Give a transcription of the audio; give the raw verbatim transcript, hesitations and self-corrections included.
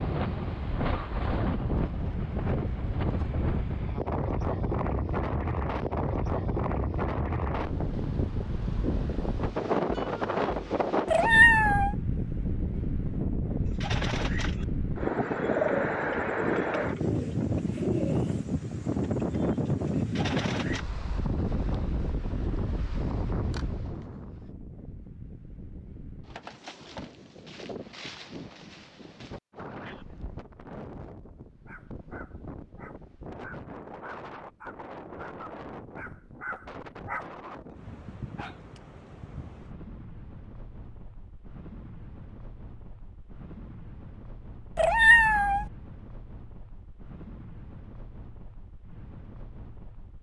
(no speech)